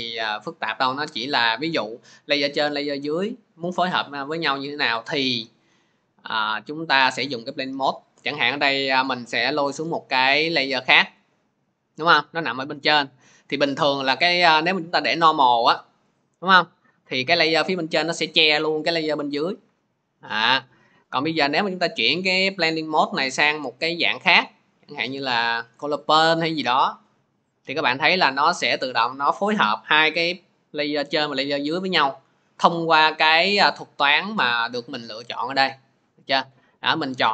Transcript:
phức tạp đâu, nó chỉ là ví dụ layer trên layer dưới muốn phối hợp với nhau như thế nào thì chúng ta sẽ dùng cái blend mode. Chẳng hạn ở đây mình sẽ lôi xuống một cái layer khác, đúng không, nó nằm ở bên trên. Thì bình thường là nếu mà chúng ta để normal á, đúng không, thì cái layer phía bên trên nó sẽ che luôn cái layer bên dưới. Còn bây giờ nếu mà chúng ta chuyển cái blending mode này sang một cái dạng khác, chẳng hạn như là color pen hay gì đó, thì các bạn thấy là nó sẽ tự động nó phối hợp hai cái layer trên và layer dưới với nhau thông qua cái thuật toán mà được mình lựa chọn ở đây. Được chưa? Mình chọn